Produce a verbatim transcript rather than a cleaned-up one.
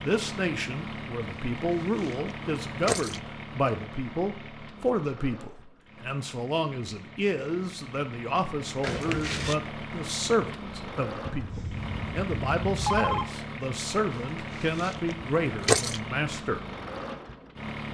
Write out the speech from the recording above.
This nation, where the people rule, is governed by the people, for the people. And so long as it is, then the office holder is but the servant of the people. And the Bible says, the servant cannot be greater than the master.